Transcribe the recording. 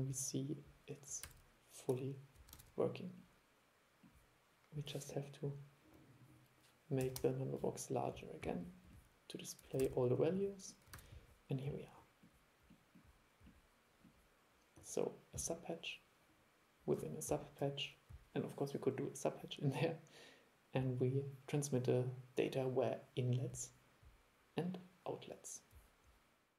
We see it's fully working. We just have to make the number box larger again to display all the values, and here we are. So a subpatch within a subpatch, and of course we could do a subpatch in there, and we transmit the data where inlets and outlets.